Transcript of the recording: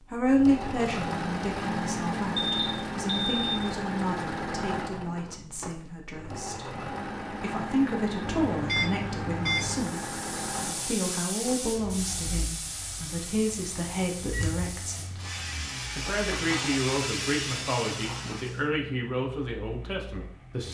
Her only pleasure in picking herself out was in thinking that her mother would take delight in seeing her dressed. If I think of it at all and connect it with my son, I feel how all belongs to him, and that his is the head that directs it. Compare the Greek heroes of Greek mythology with the early heroes of the Old Testament. The